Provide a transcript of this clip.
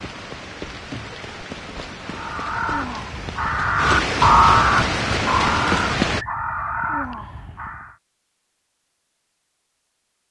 (no speech)